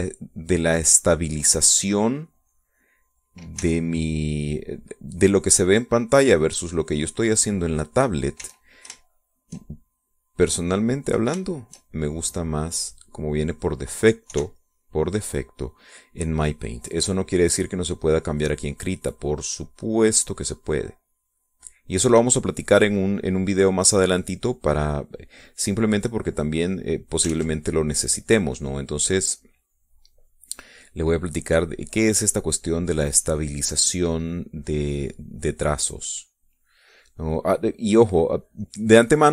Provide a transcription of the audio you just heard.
la estabilización de lo que se ve en pantalla versus lo que yo estoy haciendo en la tablet. Personalmente hablando, me gusta más como viene por defecto en MyPaint. Eso no quiere decir que no se pueda cambiar aquí en Krita, por supuesto que se puede. Y eso lo vamos a platicar en un video más adelantito, simplemente porque también posiblemente lo necesitemos, ¿no? Entonces le voy a platicar de qué es esta cuestión de la estabilización de trazos, ¿no? Y ojo, de antemano